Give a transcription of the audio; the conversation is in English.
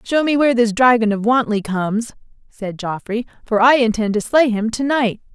"Show me where this dragon of Wantley comes," said Joffrey, "for I intend to slay him tonight."